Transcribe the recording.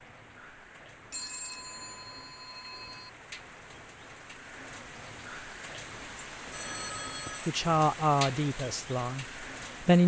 which are our deepest line. Then